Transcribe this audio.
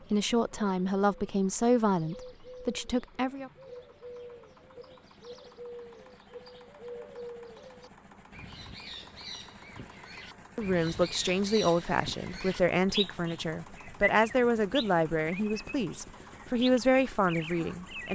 In a short time her love became so violent that she took every rooms looked strangely old-fashioned, with their antique furniture, but as there was a good library he was pleased, for he was very fond of reading, and